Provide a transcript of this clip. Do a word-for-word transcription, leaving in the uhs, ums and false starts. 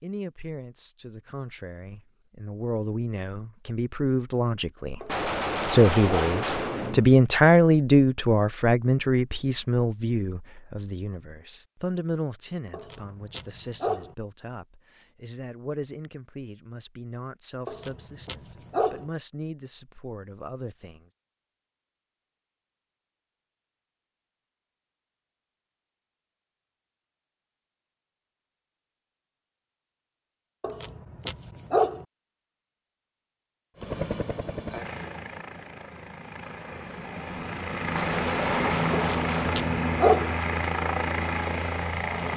Any appearance to the contrary in the world we know can be proved logically, so he believes, to be entirely due to our fragmentary piecemeal view of the universe. The fundamental tenet upon which the system is built up is that what is incomplete must be not self-subsistent, but must need the support of other things.